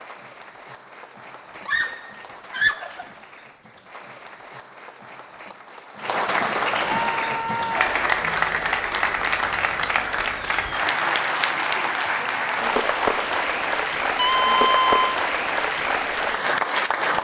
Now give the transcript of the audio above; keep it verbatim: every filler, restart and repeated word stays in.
(no speech)